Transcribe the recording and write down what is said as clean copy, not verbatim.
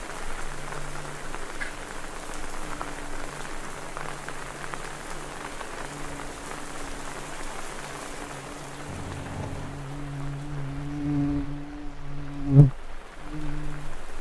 (no speech)